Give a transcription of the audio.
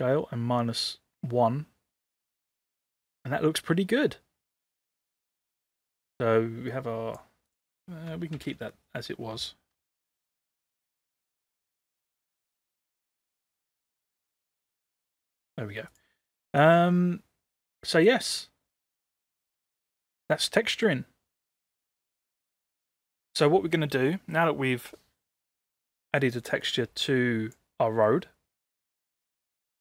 scale and -1. And that looks pretty good. So we have our... we can keep that as it was. There we go. So yes, that's texturing. So what we're going to do, now that we've added a texture to our road,